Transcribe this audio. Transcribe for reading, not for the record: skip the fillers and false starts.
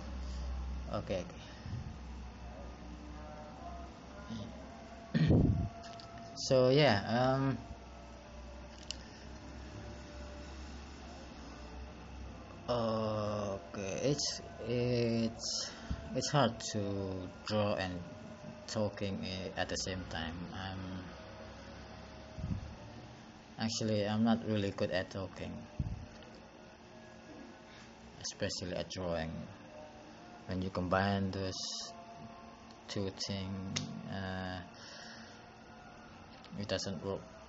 Oke. So it's hard to draw and talking at the same time. I'm not really good at talking, especially at drawing. When you combine those two things, it doesn't work